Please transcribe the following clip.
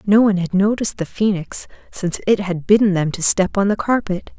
No one had noticed the phoenix, since it had bidden them to step on the carpet.